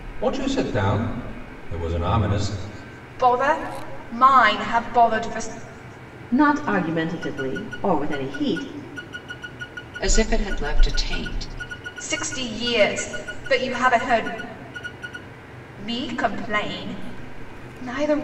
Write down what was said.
Won't you sit down? There was an ominous... Bother? Mine have bothered for... Not argumentatively, or with any heat. As if it had left a taint. 60 years, but you haven't heard me complain. Neither